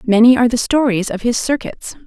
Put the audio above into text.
Many are the stories of his circuits.